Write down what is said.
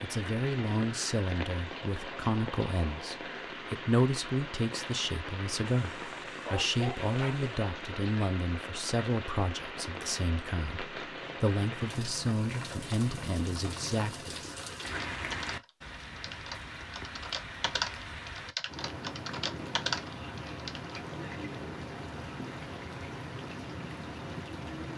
It's a very long cylinder with conical ends. It noticeably takes the shape of a cigar, a shape already adopted in London for several projects of the same kind. The length of this cylinder from end to end is exactly